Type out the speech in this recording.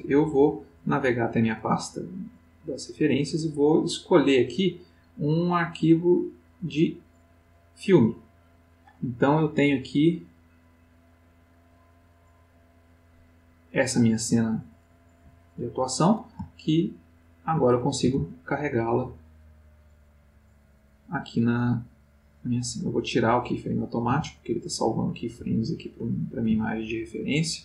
eu vou navegar até minha pasta das referências e vou escolher aqui um arquivo de filme. Então eu tenho aqui essa minha cena de atuação, que agora eu consigo carregá-la aqui na minha cena. Eu vou tirar o keyframe automático, porque ele está salvando keyframes aqui para a minha imagem de referência.